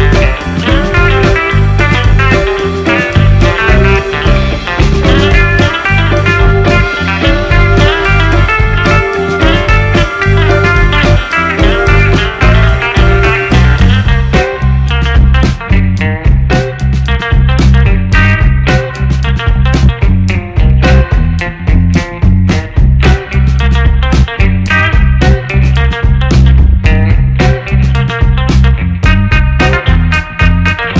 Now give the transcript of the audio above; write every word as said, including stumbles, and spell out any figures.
(no speech)